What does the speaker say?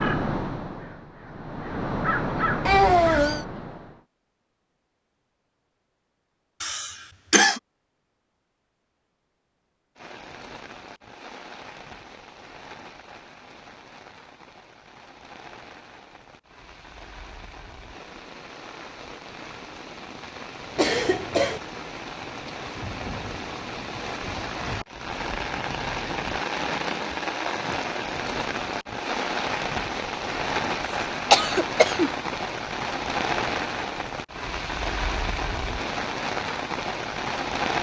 (no speech)